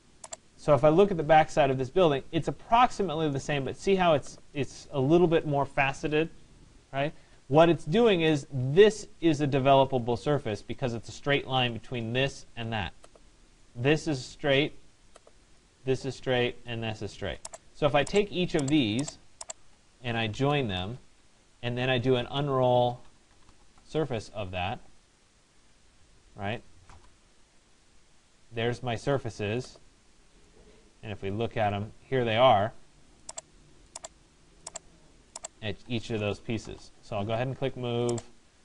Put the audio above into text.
So if I look at the backside of this building, it's approximately the same, but see how it's a little bit more faceted, right? What it's doing is this is a developable surface because it's a straight line between this and that. This is straight, and this is straight. So if I take each of these and I join them, and then I do an unroll surface of that, right? There's my surfaces. And if we look at them, here they are at each of those pieces. So I'll go ahead and click Move.